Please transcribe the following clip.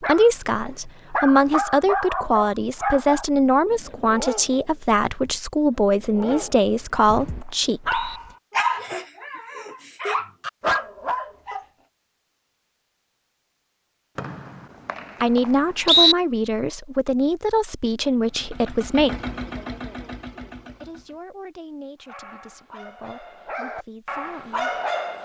Andy Scott, among his other good qualities, possessed an enormous quantity of that which schoolboys in these days call cheek. I need not trouble my readers with the neat little speech in which it was made. It is your ordained nature to be disagreeable. You plead silently.